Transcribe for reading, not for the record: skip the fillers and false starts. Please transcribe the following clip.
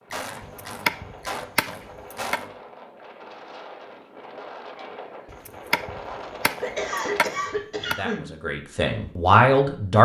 That was a great thing. Wild, dark